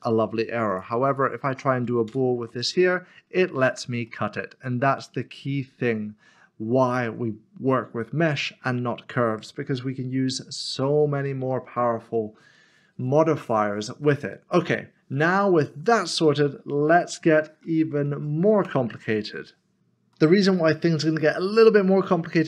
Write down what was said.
a lovely error. However, if I try and do a bool with this here, it lets me cut it. And that's the key thing why we work with mesh and not curves, because we can use so many more powerful modifiers with it. Okay, now with that sorted, let's get even more complicated. The reason why things are going to get a little bit more complicated